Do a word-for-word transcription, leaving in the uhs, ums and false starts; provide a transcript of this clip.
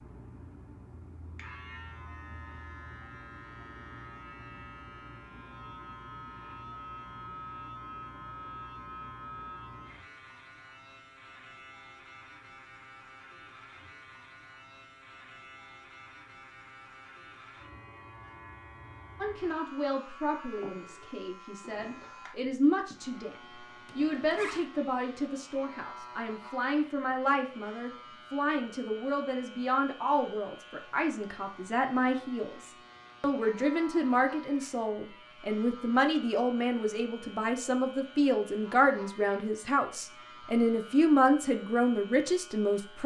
One cannot wail properly in this cave, he said. It is much too damp. You had better take the body to the storehouse. I am flying for my life, Mother, flying to the world that is beyond all worlds, for Eisenkopf is at my heels. So we're driven to market and sold, and with the money the old man was able to buy some of the fields and gardens round his house, and in a few months had grown the richest and most